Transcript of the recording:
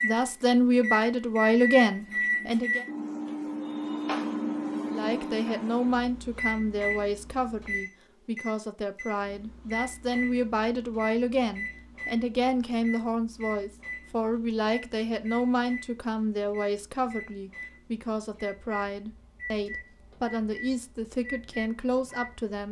Thus then we abided a while again, and again, like they had no mind to come their ways covertly, because of their pride. Thus then we abided a while again, and again came the horn's voice, for belike they had no mind to come their ways covertly, because of their pride. 8. But on the east the thicket came close up to them,